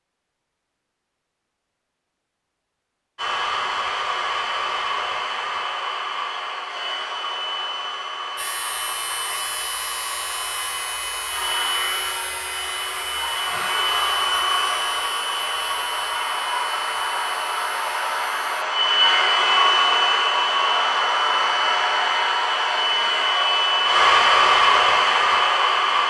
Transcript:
(no speech)